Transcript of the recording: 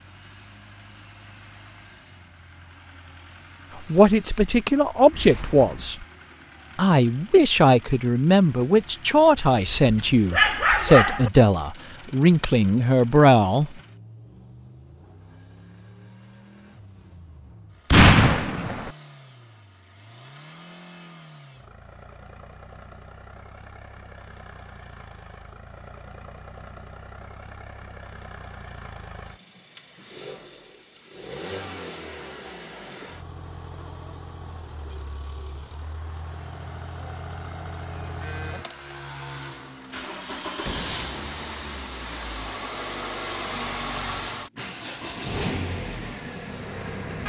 what its particular object was. "I wish I could remember which chart I sent you," said Adela, wrinkling her brow.